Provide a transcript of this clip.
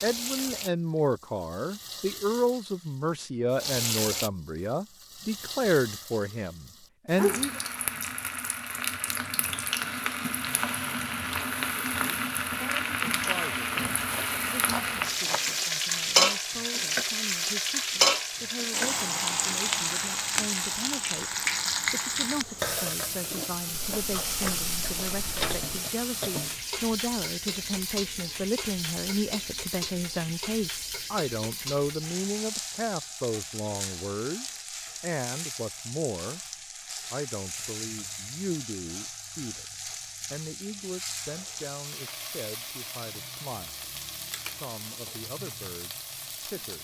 Edwin and Morcar, the Earls of Mercia and Northumbria, declared for him, and social violence to the base symptoms of her retrospective jealousy, nor Darrow to the temptation of belittling her in the effort to better his own case. I don't know the meaning of half those long words, and what's more, I don't believe you do either. And the eaglet bent down its head to hide a smile. Some of the other birds tittered.